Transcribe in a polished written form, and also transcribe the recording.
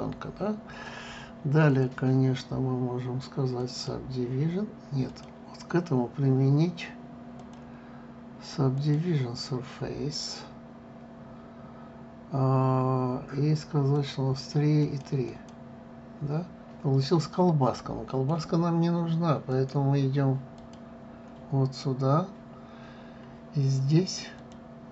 банка, да? Далее, конечно, мы можем сказать subdivision. Нет, вот к этому применить subdivision surface. И сказать, что у нас 3 и 3. Да? Получилась колбаска. Но колбаска нам не нужна, поэтому мы идем вот сюда. И здесь